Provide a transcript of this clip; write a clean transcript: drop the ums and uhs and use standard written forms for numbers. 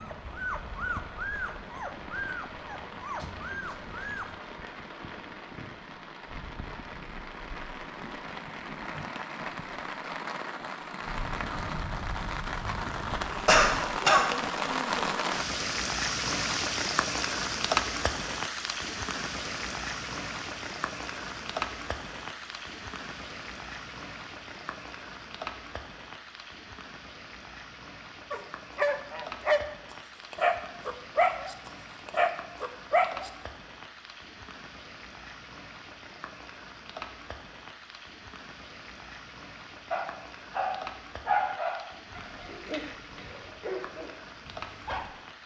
(no speech)